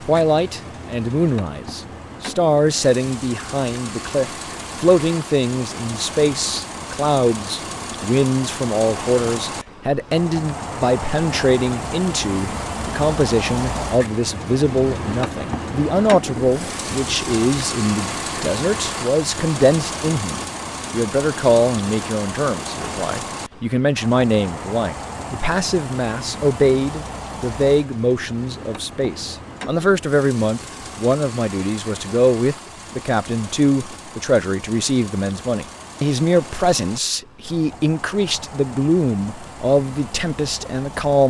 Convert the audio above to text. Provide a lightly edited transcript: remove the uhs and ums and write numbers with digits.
Twilight and moonrise. Stars setting behind the cliff. Floating things in space. Clouds. Winds from all quarters had ended by penetrating into the composition of this visible nothing. The unalterable, which is in the desert, was condensed in him. You had better call and make your own terms, he replied. You can mention my name if you like. The passive mass obeyed the vague motions of space. On the first of every month, one of my duties was to go with the captain to the treasury to receive the men's money. His mere presence, he increased the gloom of the tempest and the calm